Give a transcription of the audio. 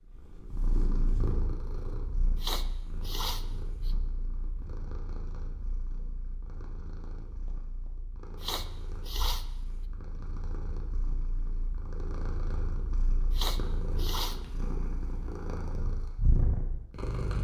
(no speech)